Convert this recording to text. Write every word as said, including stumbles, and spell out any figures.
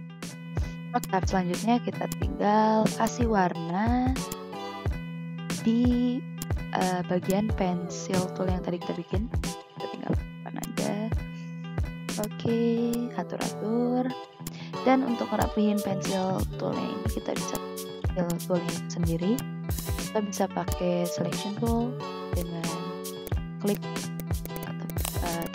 Oke, tahap selanjutnya kita tinggal kasih warna di uh, bagian pensil tool yang tadi kita bikin. Kita tinggal tekan aja. Oke, atur-atur. Dan untuk ngerapihin pensil toolnya ini kita bisa pensil toolnya sendiri. Kita bisa pakai selection tool dengan klik